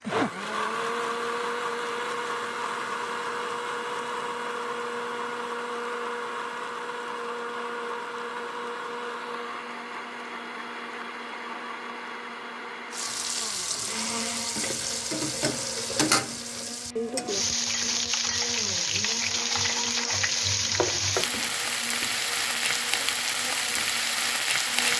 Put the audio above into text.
(no speech)